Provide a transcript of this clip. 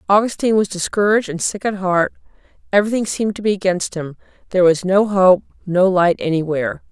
Augustine was discouraged and sick at heart. Everything seemed to be against him. There was no hope, no light anywhere.